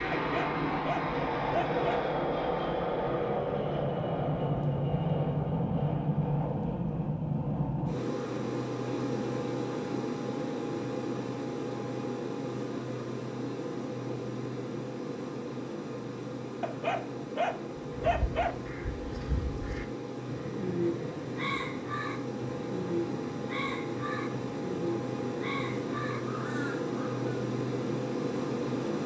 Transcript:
(no speech)